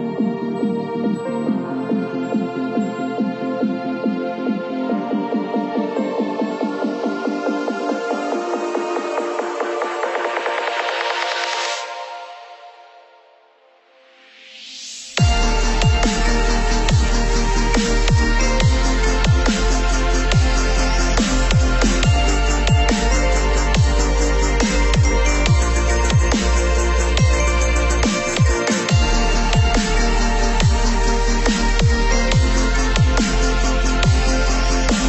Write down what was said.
(no speech)